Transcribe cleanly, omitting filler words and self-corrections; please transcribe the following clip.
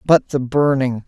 but the burning.